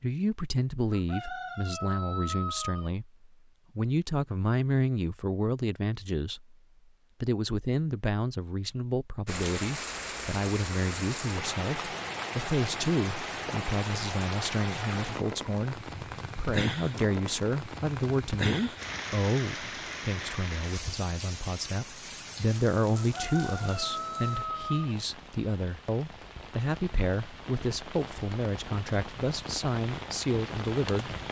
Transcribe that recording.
"Do you pretend to believe," Mrs. Lambole resumed sternly, "when you talk of my marrying you for worldly advantages, that it was within the bounds of reasonable probability that I would have married you for yourself?" "The face, too," replied Mrs. Vanel, staring at him with cold scorn. "Pray, how dare you, sir, utter the word to me?" "Oh!" came Tournelle, with his eyes on Podsnap. "Then there are only two of us, and he's the other." So the happy pair, with this hopeful marriage contract thus signed, sealed, and delivered,